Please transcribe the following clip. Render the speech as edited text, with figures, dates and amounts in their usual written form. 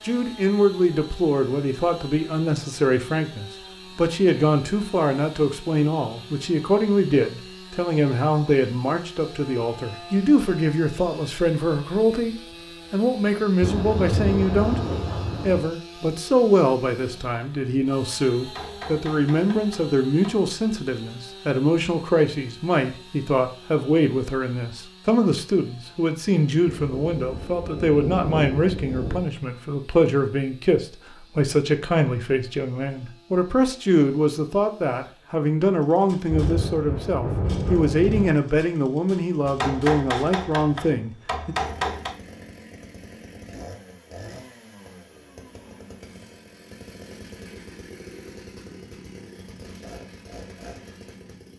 Jude inwardly deplored what he thought to be unnecessary frankness, but she had gone too far not to explain all, which she accordingly did, telling him how they had marched up to the altar. "You do forgive your thoughtless friend for her cruelty, and won't make her miserable by saying you don't?" Ever. But so well by this time did he know Sue, that the remembrance of their mutual sensitiveness at emotional crises might, he thought, have weighed with her in this. Some of the students, who had seen Jude from the window, felt that they would not mind risking her punishment for the pleasure of being kissed by such a kindly-faced young man. What oppressed Jude was the thought that, having done a wrong thing of this sort himself, he was aiding and abetting the woman he loved in doing a like wrong thing.